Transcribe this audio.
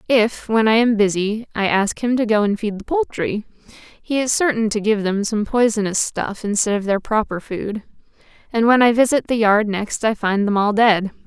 If, when I am busy, I ask him to go and feed the poultry, he is certain to give them some poisonous stuff instead of their proper food. And when I visit the yard next, I find them all dead.